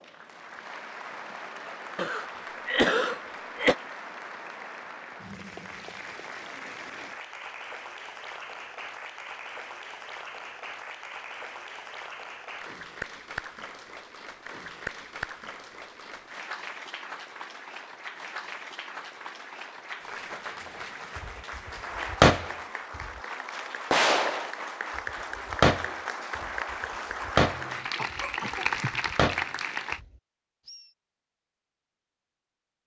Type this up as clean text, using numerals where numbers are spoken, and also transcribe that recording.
(no speech)